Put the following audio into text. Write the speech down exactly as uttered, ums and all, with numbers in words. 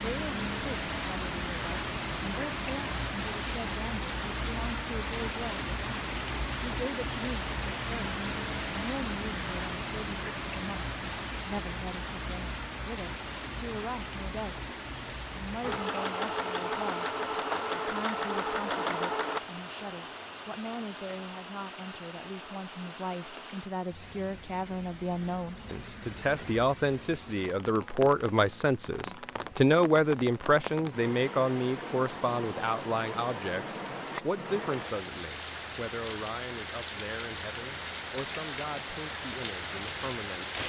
Prayer reshapes how we live our life. In verse eleven, under the said Daniel, which belongs to a very well with us. He gave it to me, this verse, and I only used it on the thirty-sixth of the month, never, that is to say, whither, to a rest, no doubt. And he might have been going elsewhere as well. At times he was conscious of it, and he shuddered. What man is there who has not entered, at least once in his life, into that obscure cavern of the unknown? To test the authenticity of the report of my senses, to know whether the impressions they make on me correspond with outlying objects. What difference does it make whether Orion is up there in heaven, or some god paints the image in the firmament